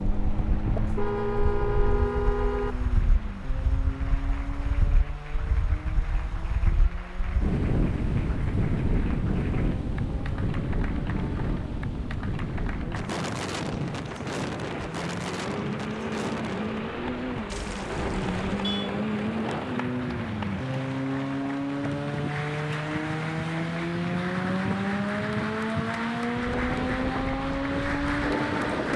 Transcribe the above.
(no speech)